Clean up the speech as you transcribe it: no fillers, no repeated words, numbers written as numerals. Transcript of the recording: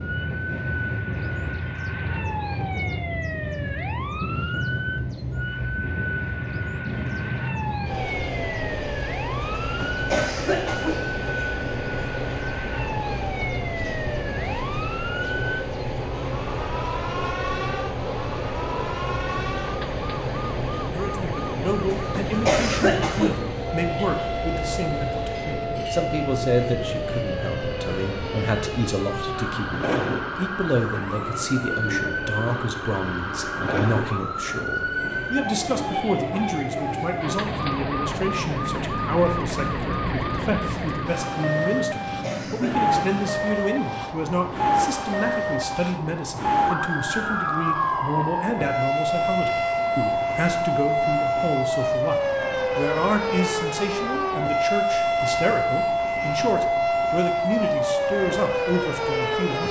Noble and imitation evil may work with the same mental technique. Some people said that she couldn't help her tummy and had to eat a lot to keep it full. Deep below them they could see the ocean, dark as bronze and knocking at the shore. We have discussed before the injuries which might result from the administration of such a powerful psychotherapeutic defense through the best means minister. But we can extend this fear to anyone who has not systematically studied medicine and to a certain degree normal and abnormal psychology, who has to go through a whole social life, where art is sensational and the church hysterical. In short, where the community stirs up overstrong feelings